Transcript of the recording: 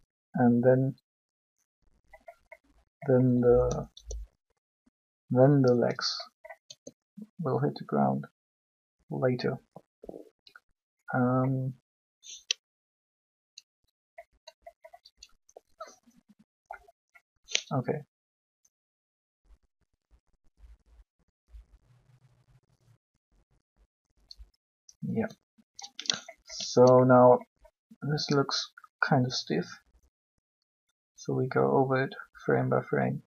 and then the legs will hit the ground later. Okay. Yeah. So now this looks kind of stiff. So we go over it frame by frame.